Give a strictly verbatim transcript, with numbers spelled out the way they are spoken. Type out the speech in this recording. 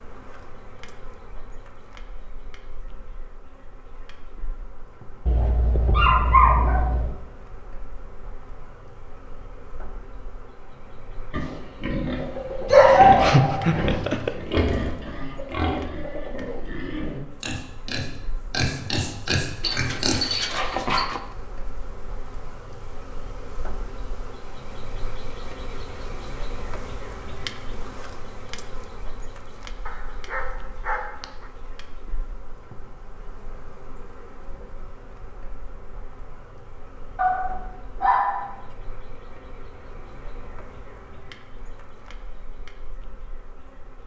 (no speech)